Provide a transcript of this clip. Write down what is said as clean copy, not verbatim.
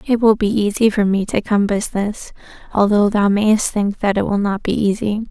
It will be easy for me to compass this, although thou mayest think that it will not be easy.